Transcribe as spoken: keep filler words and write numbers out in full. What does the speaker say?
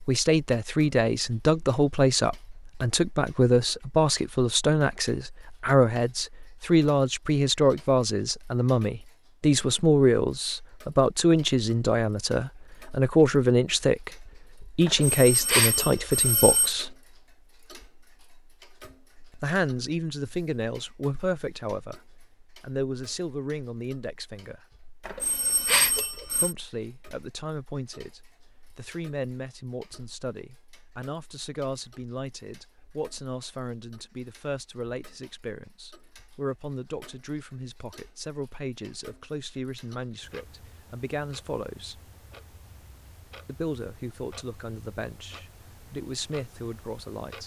We stayed there three days and dug the whole place up, and took back with us a basket full of stone axes, arrowheads, three large prehistoric vases, and a mummy. These were small reels, about two inches in diameter and a quarter of an inch thick, each encased in a tight-fitting box. The hands, even to the fingernails, were perfect, however, and there was a silver ring on the index finger. Promptly, at the time appointed, the three men met in Watson's study, and after cigars had been lighted, Watson asked Farrington to be the first to relate his experience, whereupon the doctor drew from his pocket several pages of closely written manuscript and began as follows. The builder who thought to look under the bench, but it was Smith who had brought a light.